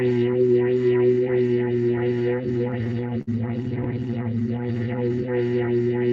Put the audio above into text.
(no speech)